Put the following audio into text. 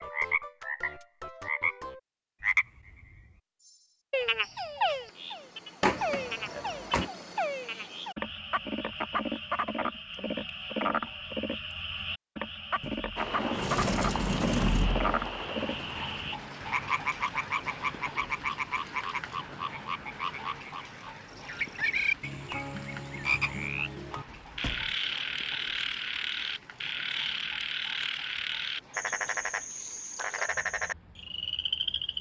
(no speech)